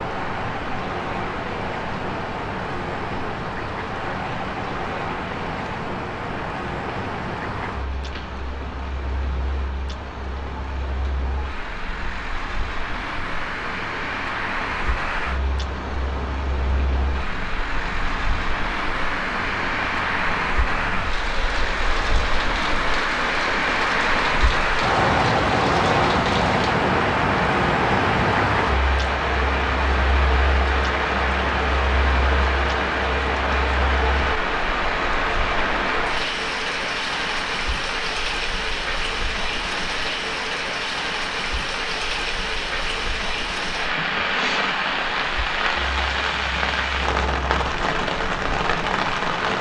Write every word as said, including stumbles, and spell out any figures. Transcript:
(no speech)